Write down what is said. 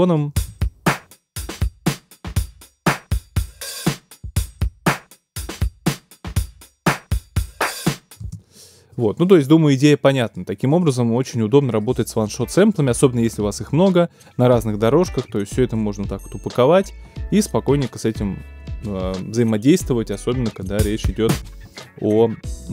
фоном. Вот. Ну, то есть, думаю, идея понятна. Таким образом, очень удобно работать с ваншот-сэмплами, особенно если у вас их много, на разных дорожках. То есть, все это можно так вот упаковать и спокойненько с этим взаимодействовать, особенно когда речь идет о